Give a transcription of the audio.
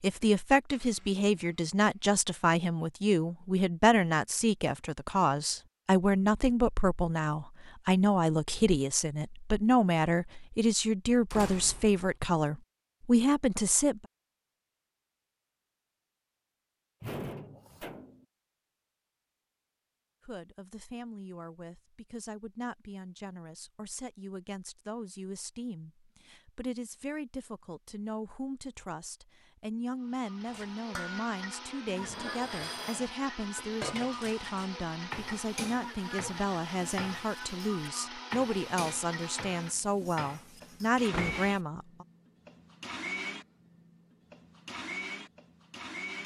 If the effect of his behavior does not justify him with you, we had better not seek after the cause. I wear nothing but purple now. I know I look hideous in it, but no matter, it is your dear brother's favorite color. We happen to sit of the family you are with, because I would not be ungenerous or set you against those you esteem. But it is very difficult to know whom to trust, and young men never know their minds 2 days together. As it happens, there is no great harm done, because I do not think Isabella has any heart to lose. Nobody else understands so well, not even Grandma.